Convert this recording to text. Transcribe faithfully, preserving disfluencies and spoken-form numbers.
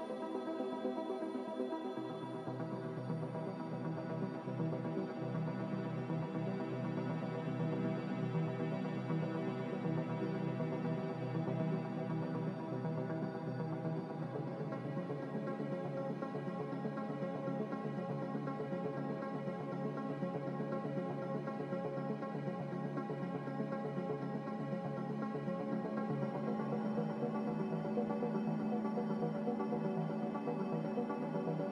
(no speech)